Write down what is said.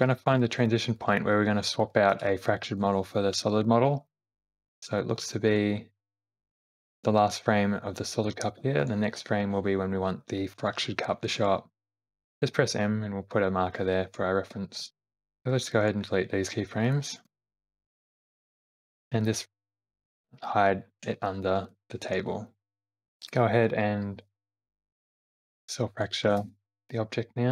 we're going to find the transition point where we're going to swap out a fractured model for the solid model. So it looks to be the last frame of the solid cup here. The next frame will be when we want the fractured cup to show up. Just press M and we'll put a marker there for our reference. So let's go ahead and delete these keyframes and just hide it under the table. Go ahead and self-fracture the object now.